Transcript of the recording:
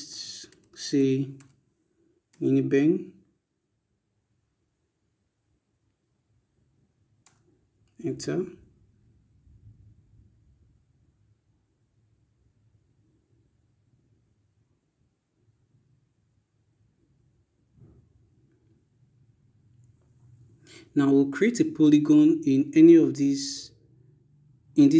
C ini bank, enter. Now we'll create a polygon in any of these, in this